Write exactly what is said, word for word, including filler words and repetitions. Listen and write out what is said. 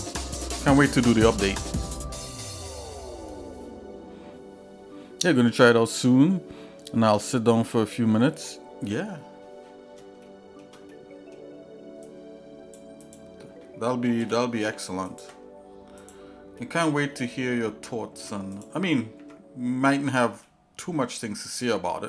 Can't wait to do the update. Yeah, gonna try it out soon, and I'll sit down for a few minutes. Yeah. That'll be that'll be excellent. I can't wait to hear your thoughts, and I mean, mightn't have too much things to say about